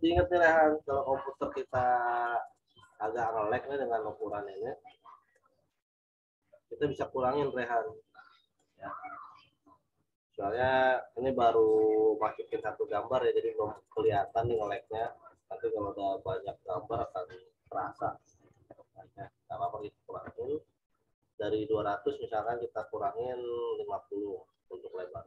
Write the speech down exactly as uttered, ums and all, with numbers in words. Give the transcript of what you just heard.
Ingat nih Rehan, kalau komputer kita agak nge-lag nih dengan ukuran ini, kita bisa kurangin Rehan. Ya. Soalnya ini baru masukin satu gambar ya, jadi belum kelihatan nih nge-lag-nya. Nanti kalau udah banyak gambar akan terasa. Nah, cara kita kurangin dari dua ratus misalkan kita kurangin lima puluh untuk lebar.